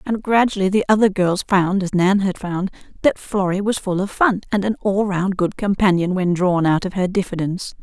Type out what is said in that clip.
And gradually the other girls found, as Nan had found, that Florrie was full of fun and an all-round good companion when drawn out of her diffidence.